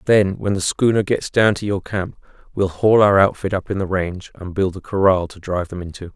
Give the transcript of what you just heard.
Then, when the schooner gets down to your camp, we'll haul our outfit up in the range and build a corral to drive them into.